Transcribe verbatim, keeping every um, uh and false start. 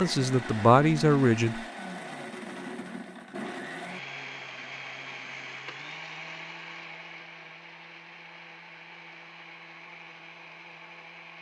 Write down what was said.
is that the bodies are rigid.